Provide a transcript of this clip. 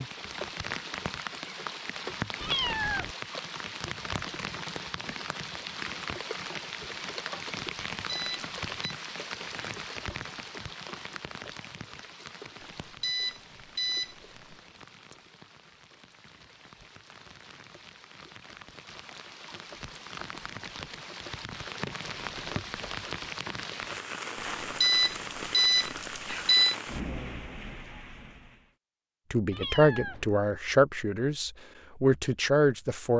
Too big a target to our sharpshooters were to charge the 4